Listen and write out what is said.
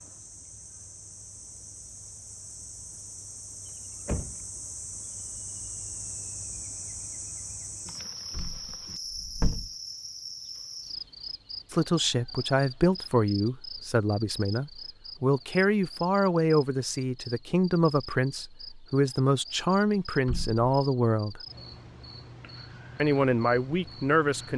"This little ship which I have built for you," said Labismena, "will carry you far away over the sea to the kingdom of a prince who is the most charming prince in all the world." Anyone in my weak, nervous